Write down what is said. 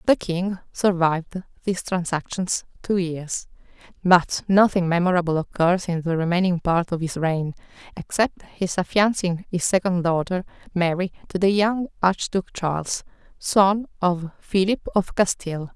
The king survived these transactions 2 years, but nothing memorable occurs in the remaining part of his reign, except his affiancing his second daughter, Mary, to the young Archduke Charles, son of Philip of Castile.